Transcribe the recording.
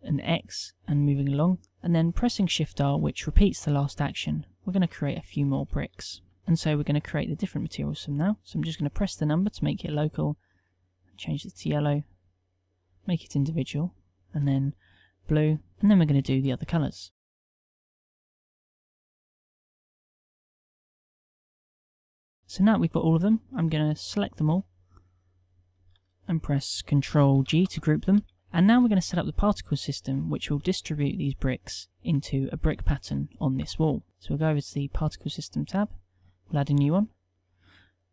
an X and moving along, and then pressing Shift R, which repeats the last action, we're going to create a few more bricks. And so we're going to create the different materials from now. So I'm just going to press the number to make it local, change it to yellow, make it individual, and then blue, and then we're going to do the other colours. So now we've got all of them, I'm going to select them all and press Ctrl G to group them. And now we're going to set up the particle system, which will distribute these bricks into a brick pattern on this wall. So we'll go over to the particle system tab, we'll add a new one.